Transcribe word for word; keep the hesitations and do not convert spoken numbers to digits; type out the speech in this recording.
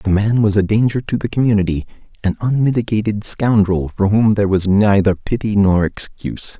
The man was a danger to the community, an unmitigated scoundrel for whom there was neither pity nor excuse.